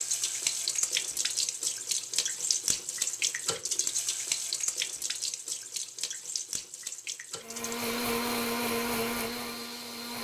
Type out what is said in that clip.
(no speech)